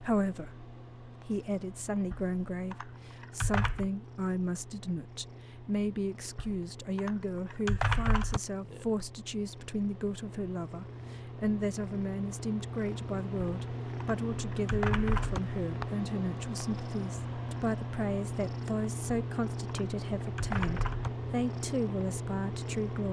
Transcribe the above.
However, he added, suddenly growing grave, something I must admit may be excused a young girl who finds herself forced to choose between the guilt of her lover and that of a man is deemed great by the world, but altogether removed from her and her natural sympathies by the praise that those so constituted have obtained. They too will aspire to true glory.